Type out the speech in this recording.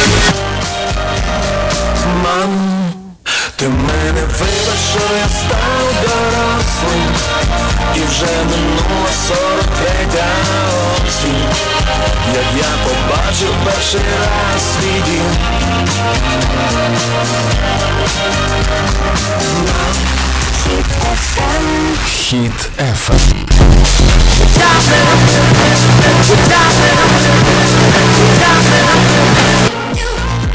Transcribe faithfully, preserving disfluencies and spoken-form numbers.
Мам, ти мене вибач, що я став дорослим, і вже минула сорок третя осінь, як я побачив перший раз свій дім. Хіт еф ем.